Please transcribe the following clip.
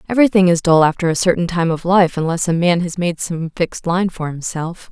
Everything is dull after a certain time of life unless a man has made some fixed line for himself.